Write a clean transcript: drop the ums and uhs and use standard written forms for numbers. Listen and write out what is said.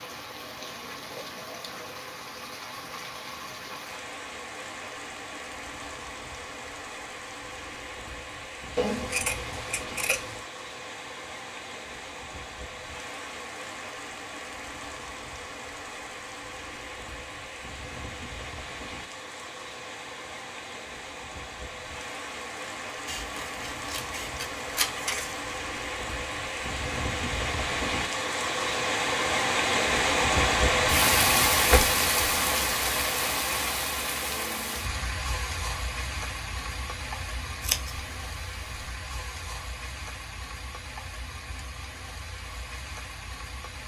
(no speech)